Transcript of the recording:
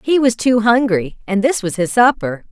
He was too hungry, and this was his supper.